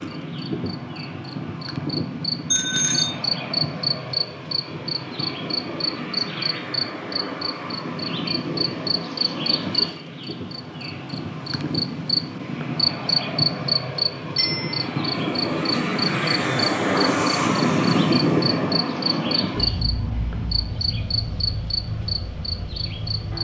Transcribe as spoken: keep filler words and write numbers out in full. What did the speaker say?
(no speech)